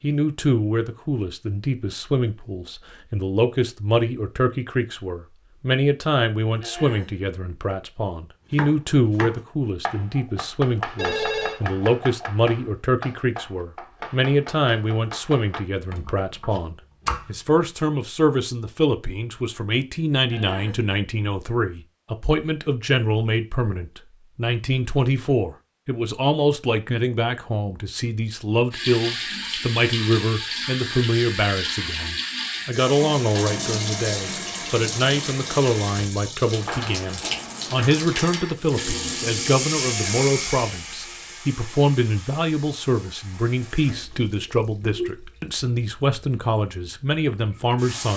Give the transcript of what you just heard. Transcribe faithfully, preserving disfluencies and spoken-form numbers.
He knew, too, where the coolest and deepest swimming pools in the Locust, Muddy, or Turkey Creeks were. Many a time we went swimming together in Pratt's Pond. He knew, too, where the coolest and deepest swimming pools in the Locust, Muddy, or Turkey Creeks were. Many a time we went swimming together in Pratt's Pond. His first term of service in the Philippines was from eighteen ninety-nine to nineteen oh three. Appointment of general made permanent. nineteen twenty-four. It was almost like getting back home to see these loved hills, the mighty river, and the familiar barracks again. I got along all right during the day, but at night on the color line my troubles began. On his return to the Philippines as governor of the Moro province, he performed an invaluable service in bringing peace to this troubled district. In these western colleges, many of them farmers' sons,